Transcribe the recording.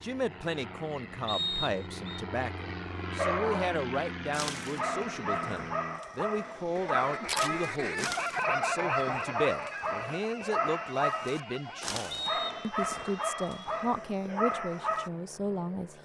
Jim had plenty corn cob pipes and tobacco, so we had a right down good sociable time. Then we crawled out through the hole and so home to bed, with hands that looked like they'd been chawed. He stood still, not caring which way she chose so long as